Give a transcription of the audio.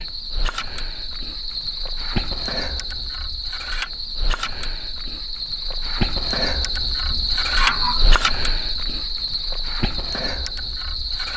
(no speech)